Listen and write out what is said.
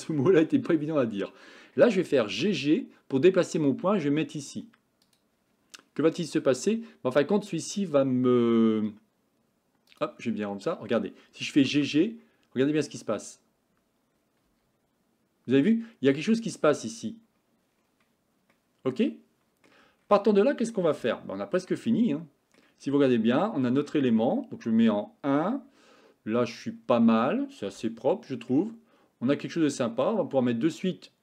Ce mot-là n'était pas évident à dire. Là, je vais faire GG pour déplacer mon point. Je vais mettre ici. Que va-t-il se passer? En fin de compte, celui-ci va me... Hop, je vais bien rendre ça. Regardez, si je fais GG, regardez bien ce qui se passe. Vous avez vu? Il y a quelque chose qui se passe ici. OK? Partant de là, qu'est-ce qu'on va faire? On a presque fini. Hein. Si vous regardez bien, on a notre élément. Donc, je le mets en 1. Là, je suis pas mal. C'est assez propre, je trouve. On a quelque chose de sympa. On va pouvoir mettre de suite